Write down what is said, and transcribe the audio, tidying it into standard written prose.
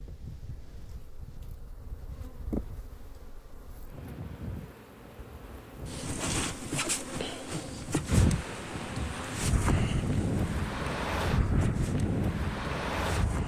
(no speech)